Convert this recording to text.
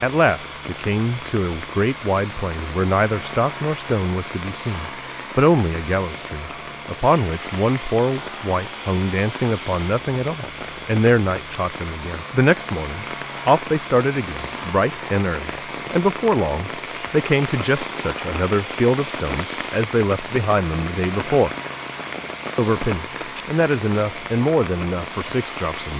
At last they came to a great wide plain, where neither stock nor stone was to be seen, but only a gallows tree, upon which one poor wight hung dancing upon nothing at all. And there night caught them again. The next morning off they started again, bright and early, and before long they came to just such another field of stones as they left behind them the day before, over Piney, and that is enough and more than enough for 6 drops of